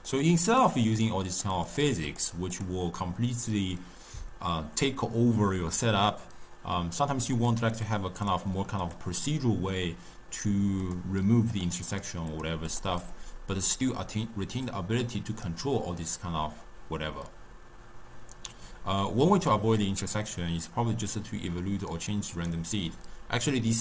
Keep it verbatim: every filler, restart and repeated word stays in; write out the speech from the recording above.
So instead of using all this kind of physics, which will completely uh, take over your setup, um, sometimes you want like to have a kind of more kind of procedural way to remove the intersection or whatever stuff, but still attain, retain the ability to control all this kind of whatever. Uh, one way to avoid the intersection is probably just to evaluate or change random seed. Actually, this